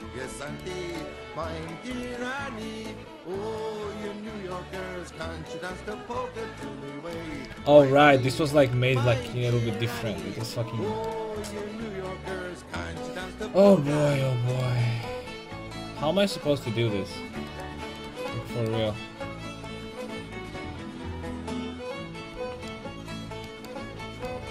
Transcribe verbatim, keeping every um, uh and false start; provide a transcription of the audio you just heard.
Gesandte beim Girani. Oh, you New Yorkers, can't you dance the polka to me way? Oh right, this was like made like a little bit different. It was fucking. Oh boy, oh boy. How am I supposed to do this? Like, for real.